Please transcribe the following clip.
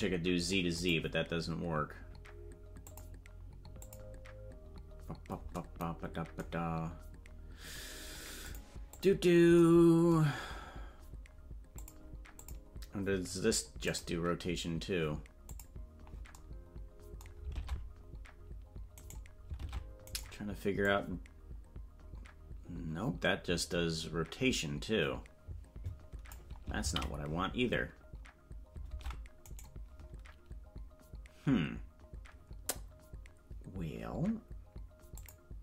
I could do Z to Z, but that doesn't work. Do. And does this just do rotation too? Trying to figure out. Nope, that just does rotation too. That's not what I want either. Well,